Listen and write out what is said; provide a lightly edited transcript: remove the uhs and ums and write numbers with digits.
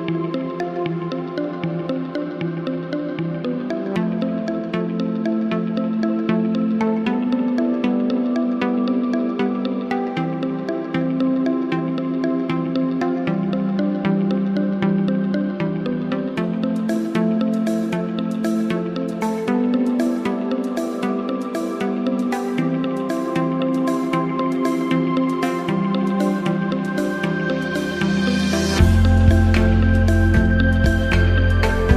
(no speech)